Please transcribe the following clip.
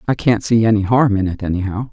I can't see any harm in it anyhow.